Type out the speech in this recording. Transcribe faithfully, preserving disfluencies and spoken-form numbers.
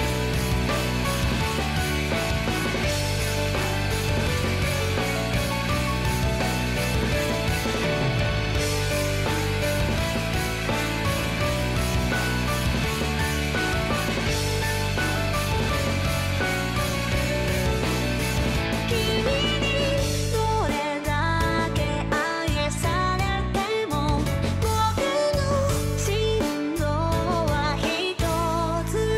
(no speech)